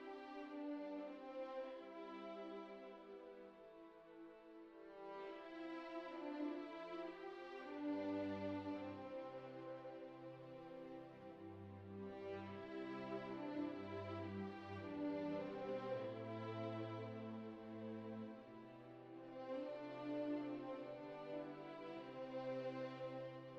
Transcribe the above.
(no speech)